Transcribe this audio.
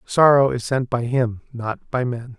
Sorrow is sent by him, not by men.